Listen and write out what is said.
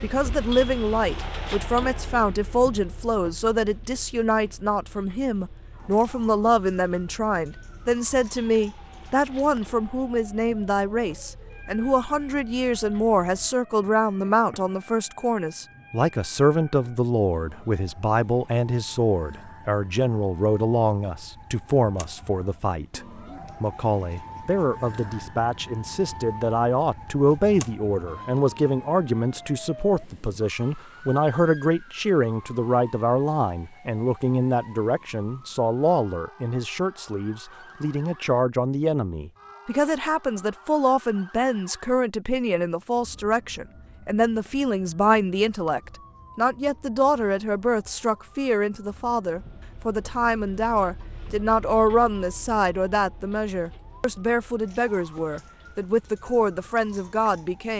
because that living light, which from its fount effulgent flows, so that it disunites not from him, nor from the love in them entwined, then said to me, that one from whom is named thy race, and who 100 years and more has circled round the mount on the first cornice. Like a servant of the Lord, with his Bible and his sword, our general rode along us to form us for the fight. Macaulay, bearer of the dispatch, insisted that I ought to obey the order, and was giving arguments to support the position, when I heard a great cheering to the right of our line, and looking in that direction saw Lawler in his shirt sleeves leading a charge on the enemy. Because it happens that full often bends current opinion in the false direction, and then the feelings bind the intellect. Not yet the daughter at her birth struck fear into the father, for the time and hour did not o'errun this side or that the measure. First barefooted beggars were, that with the cord the friends of God became.